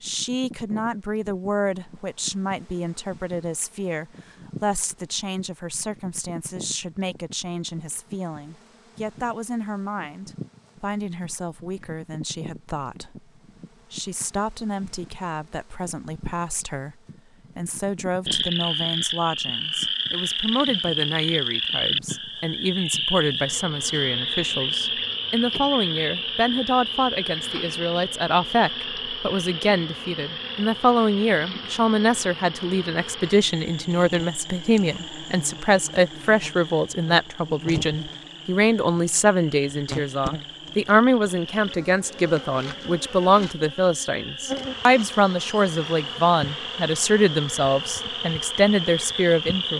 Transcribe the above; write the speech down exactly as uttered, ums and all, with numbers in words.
She could not breathe a word which might be interpreted as fear, lest the change of her circumstances should make a change in his feeling. Yet that was in her mind, finding herself weaker than she had thought. She stopped an empty cab that presently passed her, and so drove to the Milvains' lodgings. It was promoted by the Nairi tribes, and even supported by some Assyrian officials. In the following year, Ben-Hadad fought against the Israelites at Aphek, but was again defeated. In the following year, Shalmaneser had to lead an expedition into northern Mesopotamia and suppress a fresh revolt in that troubled region. He reigned only seven days in Tirzah. The army was encamped against Gibbethon, which belonged to the Philistines. Tribes round the shores of Lake Van had asserted themselves and extended their sphere of influence.